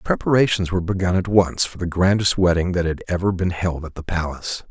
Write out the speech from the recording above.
Preparations were begun at once for the grandest wedding that had ever been held at the palace.